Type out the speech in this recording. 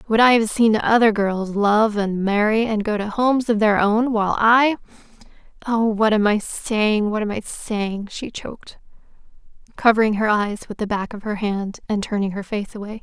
Would I have seen other girls love and marry and go to homes of their own while Oh, what am I saying? What am I saying? She choked, covering her eyes with the back of her hand and turning her face away.